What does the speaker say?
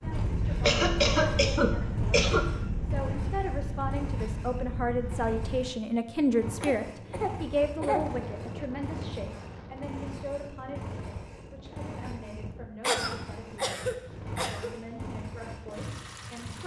instead of responding to this open-hearted salutation in a kindred spirit, he gave the little wicket a tremendous shake, and then bestowed upon it which had emanated from no but a gentleman in a gruff voice, and